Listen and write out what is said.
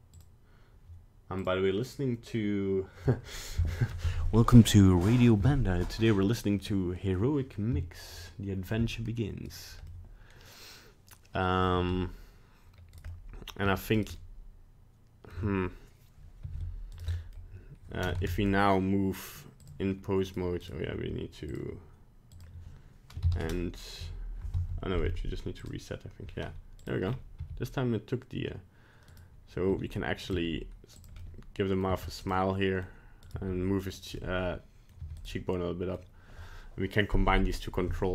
By the way, listening to welcome to Radio Banda. Today we're listening to Heroic Mix, The Adventure Begins. And I think if we now move in post mode, oh yeah, we need to, and oh no wait, we just need to reset, I think. Yeah, there we go. This time it took the so we can actually give the mouth a smile here and move his cheekbone a little bit up. We can combine these two controls.